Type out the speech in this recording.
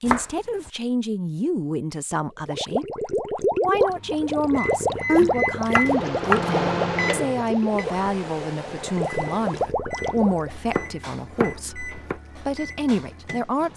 Instead of changing you into some other shape, why not change your master into a kind and good man? Say I'm more valuable than a platoon commander, or more effective on a horse. But at any rate, there aren't